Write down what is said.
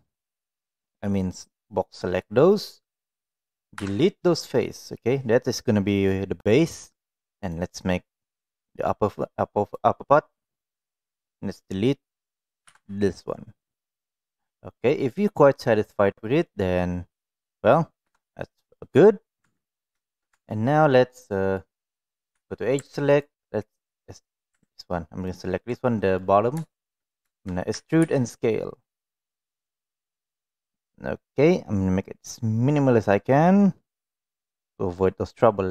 box select those, delete those face. Okay, that is going to be the base, and let's make the upper part. Let's delete this one. Okay, if you're quite satisfied with it, then well, that's good. And now let's go to edge select. Let's this one. I'm going to select this one, the bottom. I'm going to extrude and scale. Okay, I'm going to make it as minimal as I can to avoid those trouble